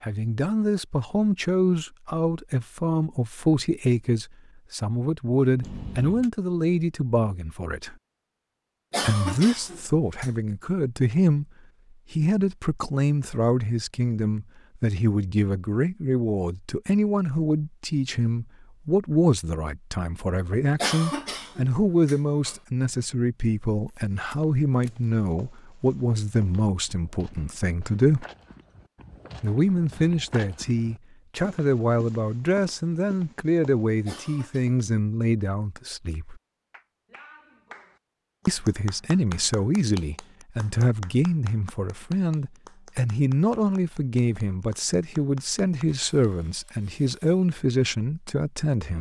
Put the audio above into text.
Having done this, Pahom chose out a farm of 40 acres, some of it wooded, and went to the lady to bargain for it. And this thought having occurred to him, he had it proclaimed throughout his kingdom that he would give a great reward to anyone who would teach him what was the right time for every action, and who were the most necessary people, and how he might know what was the most important thing to do. The women finished their tea, chatted a while about dress, and then cleared away the tea things and lay down to sleep. Peace with his enemy so easily, and to have gained him for a friend, and he not only forgave him, but said he would send his servants and his own physician to attend him.